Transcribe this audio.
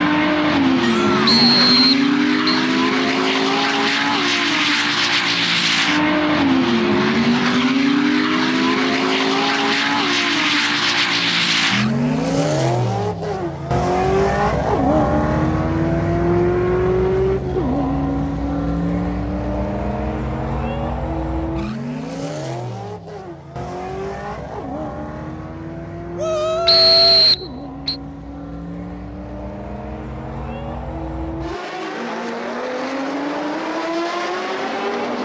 (no speech)